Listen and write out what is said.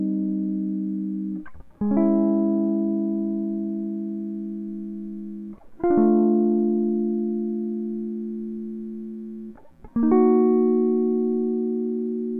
(no speech)